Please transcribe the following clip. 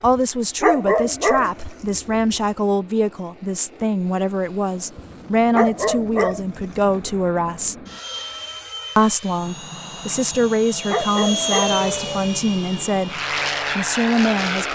All this was true, but this trap, this ramshackle old vehicle, this thing, whatever it was, ran on its 2 wheels and could go to Arras. Last long. The sister raised her calm, sad eyes to Fantine and said, "Monsieur le Maire has